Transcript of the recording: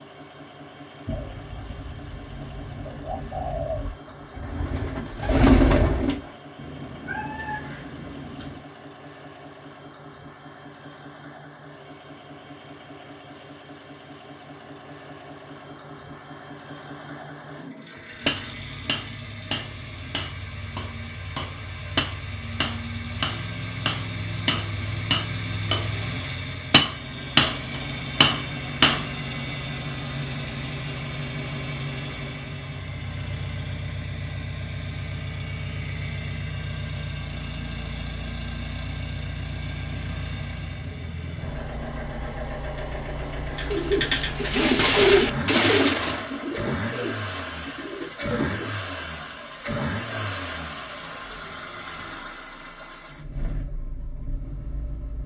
(no speech)